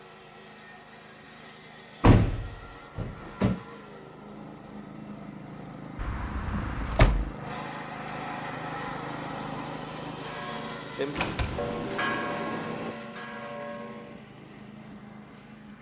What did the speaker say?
Tim.